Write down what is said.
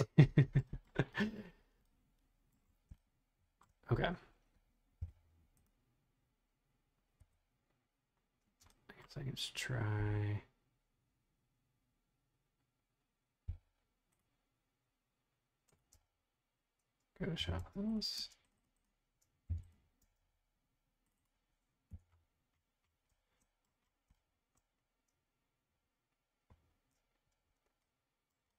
Okay. I guess I can just try. Go to shop those.